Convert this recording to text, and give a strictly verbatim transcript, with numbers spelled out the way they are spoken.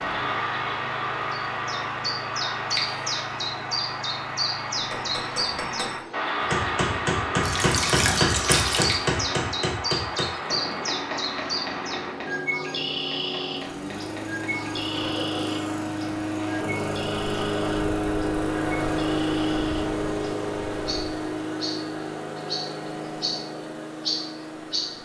(no speech)